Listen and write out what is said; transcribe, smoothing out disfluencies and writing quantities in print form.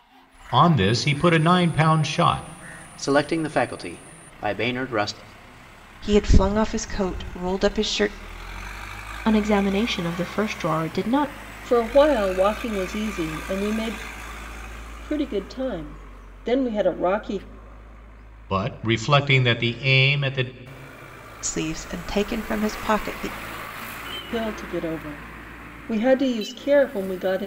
On this he put a 9-pound shot. Selecting the Faculty by Baynard Rust. He had flung off his coat, rolled up his shirt. An examination of the first drawer did not. For a while walking was easy, and we made pretty good time. Then we had a rocky. But, reflecting that the aim at the sleeves and taken from his pocket the hill to get over. We had to use care when we got